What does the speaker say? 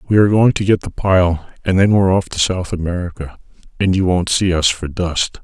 We are going to get the pile, and then we're off to South America, and you won't see us for dust.